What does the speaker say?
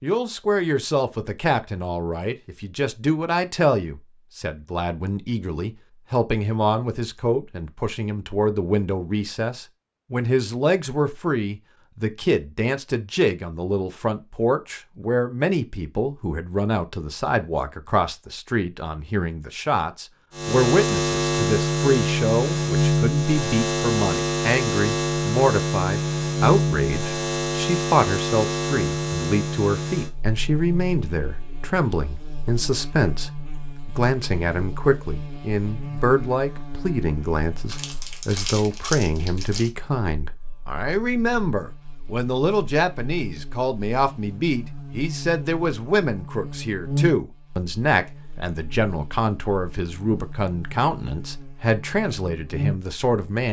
"You'll square yourself with the captain all right, if you just do what I tell you," said Gladwin eagerly, helping him on with his coat and pushing him toward the window recess. When his legs were free, the Kid danced a jig on the little front porch, where many people, who had run out to the sidewalk across the street on hearing the shots, were witnesses to this free show which couldn't be beat for money. Angry, mortified, outraged, she fought herself free and leaped to her feet, and she remained there, trembling, in suspense, glancing at him quickly, in bird-like, pleading glances, as though praying him to be kind. "I remember when the little Japanese called me off me beat, he said there was women crooks here too." His neck and the general contour of his rubicund countenance had translated to him the sort of man